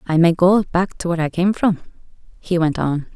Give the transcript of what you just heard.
I may go back to where I came from, he went on.